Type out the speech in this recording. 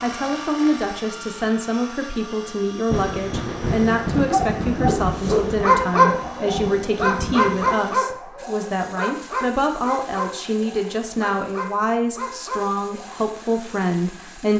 I telephoned the Duchess to send some of her people to meet your luggage, and not to expect you herself until dinner time, as you were taking tea with us. Was that right? And above all else she needed just now a wise, strong, helpful friend, and